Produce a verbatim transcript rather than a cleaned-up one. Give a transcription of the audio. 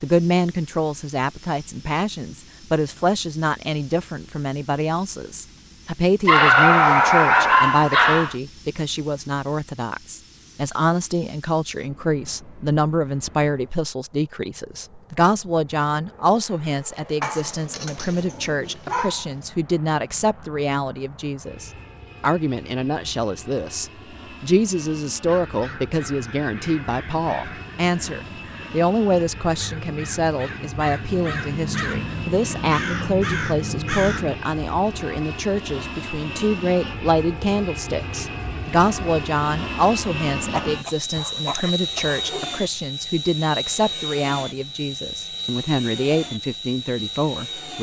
The good man controls his appetites and passions, but his flesh is not any different from anybody else's. Hypatia was murdered in church and by the clergy because she was not orthodox. As honesty and culture increase, the number of inspired epistles decreases. The Gospel of John also hints at the existence in the primitive church of Christians who did not accept the reality of Jesus. Argument in a nutshell is this: Jesus is historical because he is guaranteed by Paul. Answer: the only way this question can be settled is by appealing to history. For this act, the clergy placed his portrait on the altar in the churches between two great lighted candlesticks. The Gospel of John also hints at the existence in the primitive church of Christians who did not accept the reality of Jesus. With Henry the Eighth in fifteen thirty-four,